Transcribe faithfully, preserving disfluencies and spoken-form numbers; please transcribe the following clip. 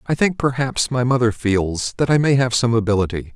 I think perhaps my mother feels that I may have some ability.